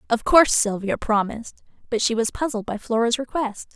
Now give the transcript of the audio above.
Of course, Sylvia promised, but she was puzzled by Flora's request.